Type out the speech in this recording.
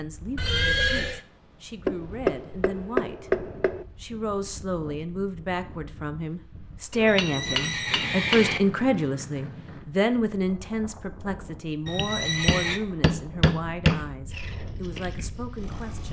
hands leaped to her cheeks. She grew red and then white. She rose slowly and moved backward from him, staring at him, at first incredulously, then with an intense perplexity more and more luminous in her wide eyes. It was like a spoken question.